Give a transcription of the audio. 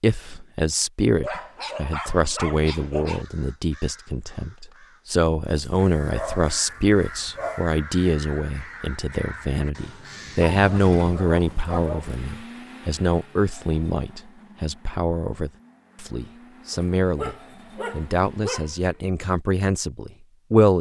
If, as spirit, I had thrust away the world in the deepest contempt, so, as owner, I thrust spirits or ideas away into their vanity. They have no longer any power over me, as no earthly might has power over them. Summarily, and doubtless as yet incomprehensibly, will